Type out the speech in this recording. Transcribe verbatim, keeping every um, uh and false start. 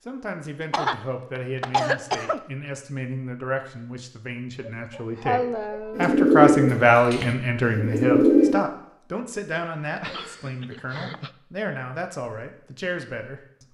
Sometimes he ventured to hope that he had made a mistake in estimating the direction which the vein should naturally take. Hello. After crossing the valley and entering the hill... Stop! Don't sit down on that, exclaimed the colonel. There now, that's all right. The chair's better.